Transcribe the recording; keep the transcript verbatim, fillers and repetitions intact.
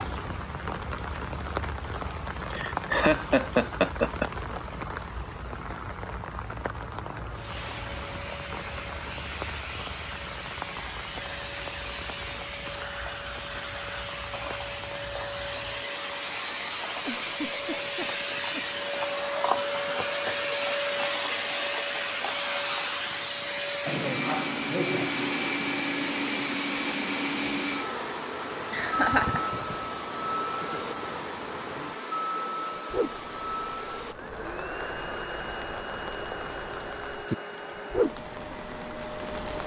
(no speech)